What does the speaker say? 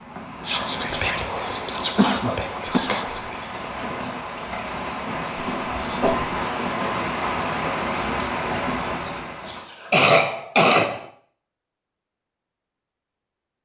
(no speech)